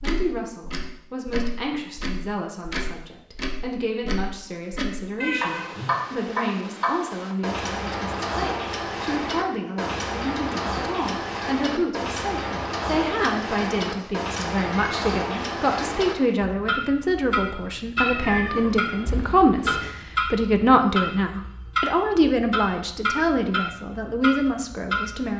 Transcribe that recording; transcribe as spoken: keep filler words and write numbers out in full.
Lady Russell was most anxiously zealous on the subject, and gave it much serious consideration; but the rain was also of nature like Missus Blake. She would hardly allow them into the house at all, and her boots were soaked. They had, by dint of being so very much together, got to speak to each other with a considerable portion of apparent indifference and calmness, but he could not do it now. He had already been obliged to tell Lady Russell that Louisa Musgrove was to marry